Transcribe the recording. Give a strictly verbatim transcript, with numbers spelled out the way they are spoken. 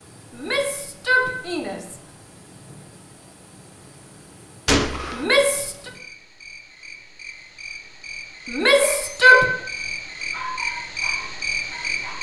Mister Penis. Mister Mister